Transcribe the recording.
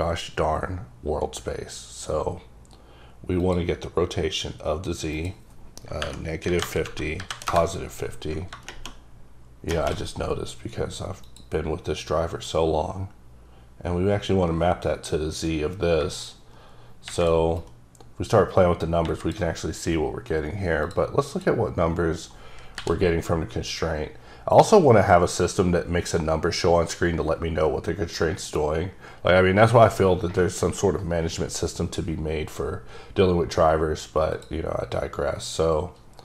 gosh darn world space. So we want to get the rotation of the Z, negative 50, positive 50. Yeah, I just noticed because I've been with this driver so long. And we actually want to map that to the Z of this. So if we start playing with the numbers, we can actually see what we're getting here. But let's look at what numbers we're getting from the constraint. I also want to have a system that makes a number show on screen to let me know what the constraint's doing. Like, I mean, that's why I feel that there's some sort of management system to be made for dealing with drivers, but, you know, I digress. So